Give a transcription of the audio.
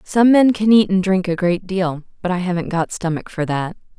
Some men can eat and drink a great deal, but I haven't got stomach for that.